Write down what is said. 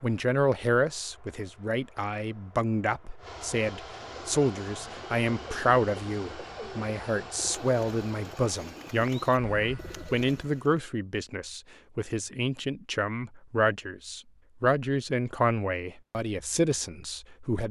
When General Harris, with his right eye bunged up, said, "Soldiers, I am proud of you," my heart swelled in my bosom. Young Conway went into the grocery business with his ancient chum, Rogers. Rogers and Conway, a body of citizens who had